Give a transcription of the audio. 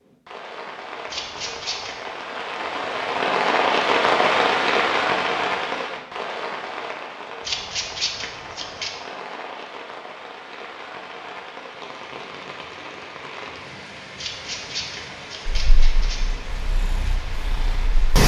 (no speech)